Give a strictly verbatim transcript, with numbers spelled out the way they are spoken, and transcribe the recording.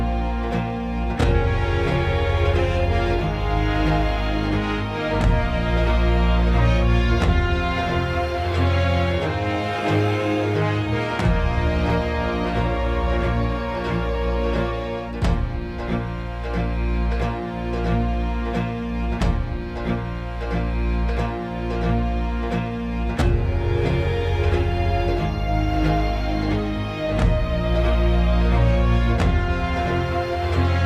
(no speech)